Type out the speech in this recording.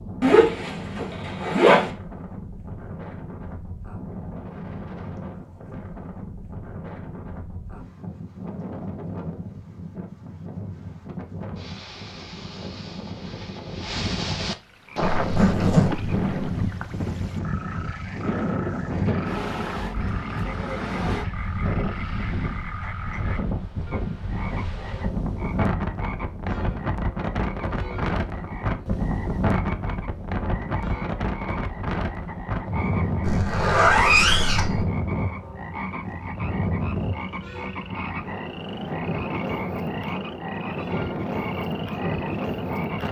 (no speech)